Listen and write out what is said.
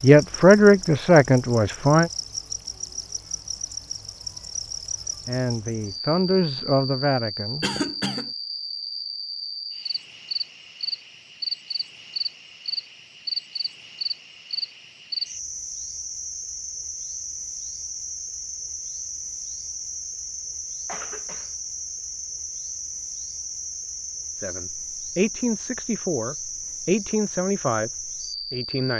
Yet Frederick II was fine, and the thunders of the Vatican (1864, 1875, 1890).